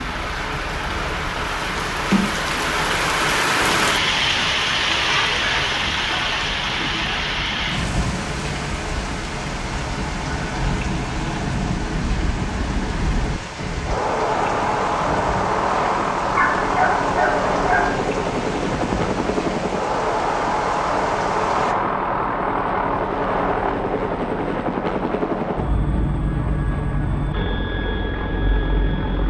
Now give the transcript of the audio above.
(no speech)